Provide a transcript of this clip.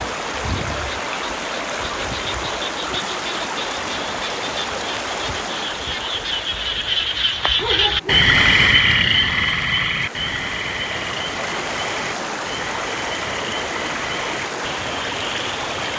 (no speech)